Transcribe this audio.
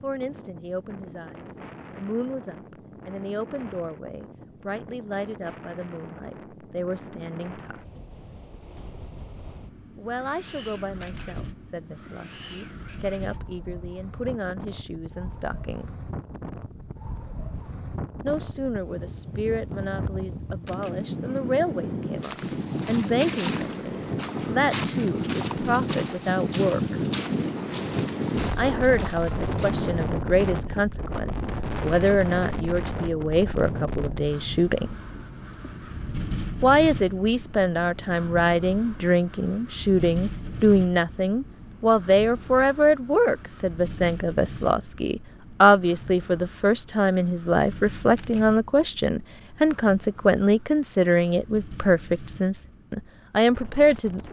For an instant he opened his eyes. The moon was up, and in the open doorway, brightly lighted up by the moonlight, they were standing Tot. "Well, I shall go by myself," said Veslovsky, getting up eagerly and putting on his shoes and stockings. No sooner were the spirit monopolies abolished than the railways came up, and banking companies, that too, with profit without work. I heard how it's a question of the greatest consequence whether or not you are to be away for a couple of days shooting. Why is it we spend our time riding, drinking, shooting, doing nothing, while they are forever at work?" said Vasenka Veslovsky, obviously for the first time in his life reflecting on the question, and consequently considering it with perfect sincerity. "I am prepared to